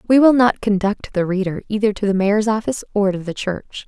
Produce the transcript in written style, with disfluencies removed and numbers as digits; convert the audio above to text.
We will not conduct the reader either to the mayor's office or to the church.